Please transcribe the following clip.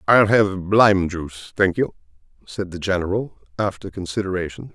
"I'll have lime juice, thank you," said the general, after consideration.